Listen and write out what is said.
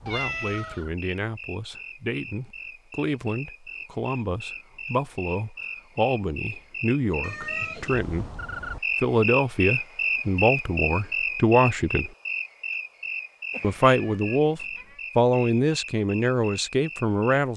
Routeway through Indianapolis, Dayton, Cleveland, Columbus, Buffalo, Albany, New York, Trenton, Philadelphia, and Baltimore to Washington. A fight with the wolf. Following this came a narrow escape from a rattlesnake.